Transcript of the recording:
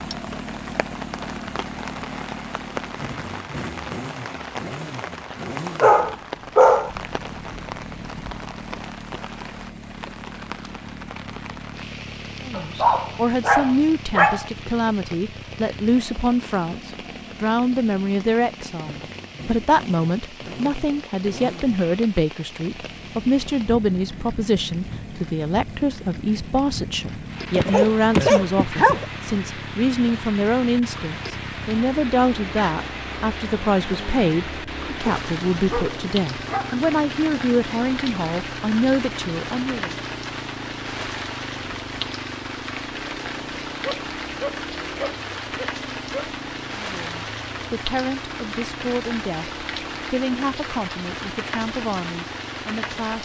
Or had some new tempest of calamity, let loose upon France, drowned the memory of their exile? But at that moment nothing had as yet been heard in Baker Street of Mr. Daubeny's proposition to the electors of East Barsetshire; yet no ransom was offered, since, reasoning from their own instincts, they never doubted that, after the price was paid, the captive would be put to death. And when I hear of you at Harrington Hall, I know that you are on your way. The torrent of discord and death, filling half a continent with the tramp of armies and the clash